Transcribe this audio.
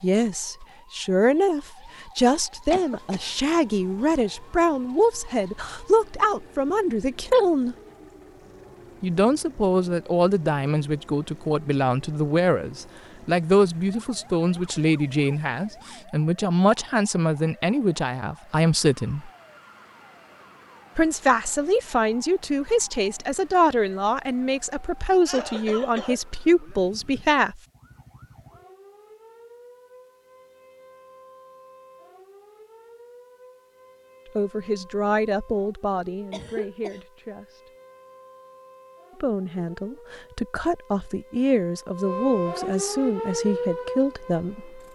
Yes, sure enough, just then a shaggy reddish-brown wolf's head looked out from under the kiln. You don't suppose that all the diamonds which go to court belong to the wearers, like those beautiful stones which Lady Jane has, and which are much handsomer than any which I have, I am certain. Prince Vasily finds you to his taste as a daughter-in-law and makes a proposal to you on his pupil's behalf. Over his dried-up old body and gray-haired chest. Bone handle to cut off the ears of the wolves as soon as he had killed them.